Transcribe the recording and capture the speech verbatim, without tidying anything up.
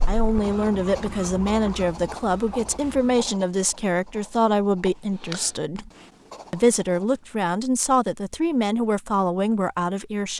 I only learned of it because the manager of the club who gets information of this character thought I would be interested. The visitor looked round and saw that the three men who were following were out of earshot.